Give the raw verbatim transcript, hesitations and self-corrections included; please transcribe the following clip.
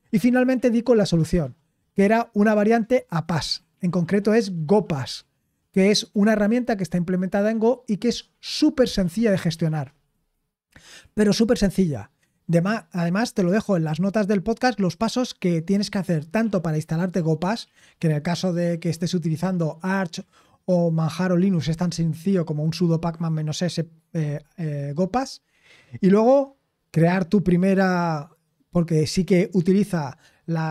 Y finalmente di con la solución, que era una variante A P A S. En concreto es GoPass, que es una herramienta que está implementada en Go y que es súper sencilla de gestionar. Pero súper sencilla. Además, te lo dejo en las notas del podcast los pasos que tienes que hacer tanto para instalarte GoPass, que en el caso de que estés utilizando Arch o Manjaro Linux es tan sencillo como un sudo pacman-s eh, eh, GoPass, y luego crear tu primera, porque sí que utiliza la